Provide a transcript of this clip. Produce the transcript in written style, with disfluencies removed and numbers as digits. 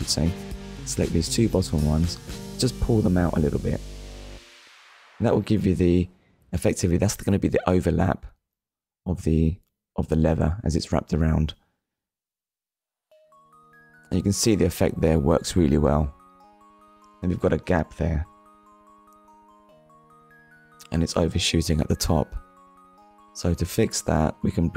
So select these two bottom ones, just pull them out a little bit. And that will give you the, effectively that's going to be the overlap of the leather as it's wrapped around. And you can see the effect there works really well. And we've got a gap there. And it's overshooting at the top. So to fix that, we can